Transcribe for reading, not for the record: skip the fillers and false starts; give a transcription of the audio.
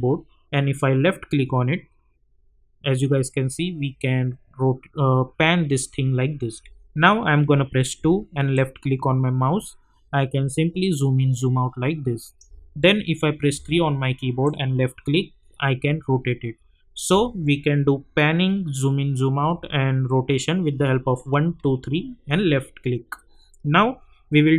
board, and if I left click on it, as you guys can see, we can pan this thing like this. Now I'm gonna press 2 and left click on my mouse. I can simply zoom in, zoom out like this. Then if I press 3 on my keyboard and left click, I can rotate it. So we can do panning, zoom in, zoom out and rotation with the help of 1, 2, 3 and left click. Now we will